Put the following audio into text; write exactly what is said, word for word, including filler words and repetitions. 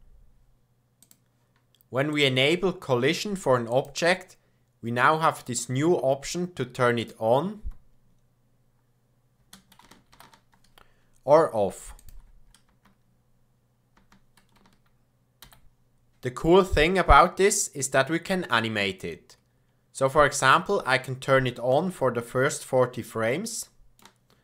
When we enable collision for an object, we now have this new option to turn it on or off. The cool thing about this is that we can animate it. So for example, I can turn it on for the first forty frames.